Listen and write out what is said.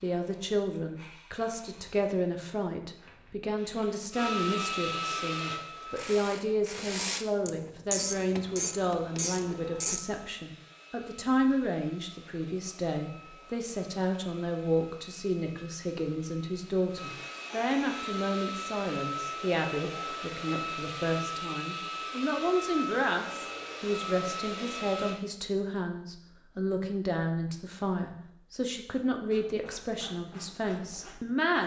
The other children, clustered together in affright, began to understand the mystery of the scene, but the ideas came slowly, for their brains were dull and languid of perception. At the time arranged, the previous day, they set out on their walk to see Nicholas Higgins and his daughter. Then, after a moment's silence, he added, looking up for the first time, "I'm not wanting brass." He was resting his head on his two hands and looking down into the fire, so she could not read the expression on his face. "Man!"